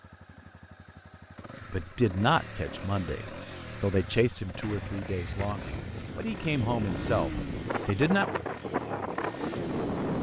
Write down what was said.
but did not catch Monday, though they chased him 2 or 3 days longer. But he came home himself. They did not